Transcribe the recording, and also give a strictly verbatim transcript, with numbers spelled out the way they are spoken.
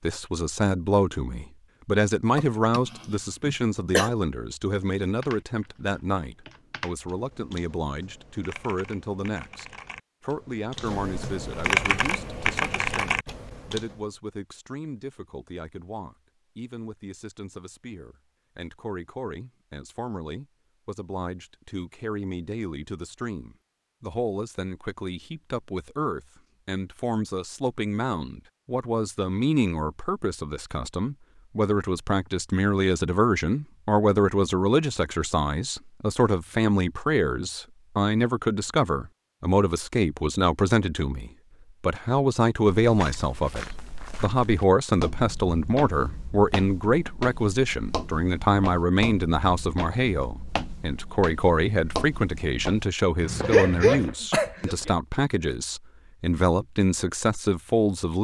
This was a sad blow to me, but as it might have roused the suspicions of the islanders to have made another attempt that night, I was reluctantly obliged to defer it until the next. Shortly after Marnie's visit, I was reduced to such a state that it was with extreme difficulty I could walk, even with the assistance of a spear, and Kori Kori, as formerly, was obliged to carry me daily to the stream. The hole is then quickly heaped up with earth, and forms a sloping mound. What was the meaning or purpose of this custom, whether it was practiced merely as a diversion, or whether it was a religious exercise, a sort of family prayers, I never could discover. A mode of escape was now presented to me, but how was I to avail myself of it? The hobby horse and the pestle and mortar were in great requisition during the time I remained in the house of Marheyo, and Kori Kori had frequent occasion to show his skill in their use, into stout packages, enveloped in successive folds of